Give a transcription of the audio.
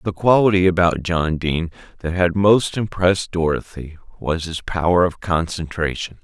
The quality about John Dean that had most impressed Dorothy was his power of concentration.